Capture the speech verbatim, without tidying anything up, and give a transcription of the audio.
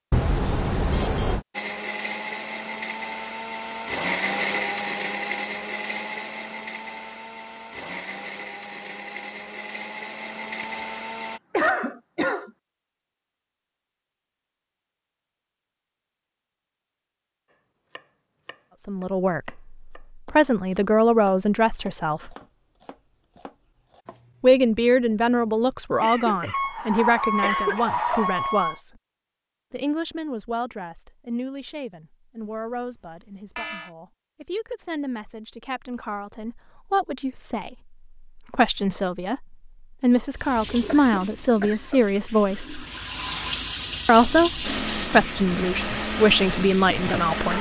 Some little work. Presently the girl arose and dressed herself. Wig and beard and venerable looks were all gone, and he recognized at once who Wrent was. The Englishman was well dressed and newly shaven, and wore a rosebud in his buttonhole. "If you could send a message to Captain Carleton, what would you say?" questioned Sylvia, and Missus Carleton smiled at Sylvia's serious voice. "Also?" questioned Lucian, wishing to be enlightened on all points.